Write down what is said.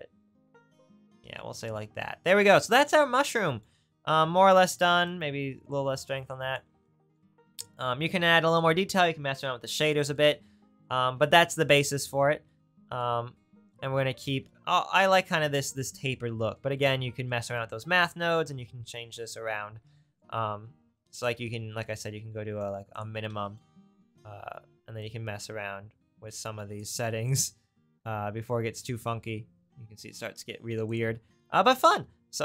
Yeah, we'll say like that. There we go. So that's our mushroom. More or less done. Maybe a little less strength on that. You can add a little more detail. You can mess around with the shaders a bit. But that's the basis for it. And we're going to keep... Oh, I like kind of this tapered look. But again, you can mess around with those math nodes, and you can change this around. So like you can, like I said, you can go to a minimum. And then you can mess around with some of these settings before it gets too funky. You can see it starts to get really weird. But fun. So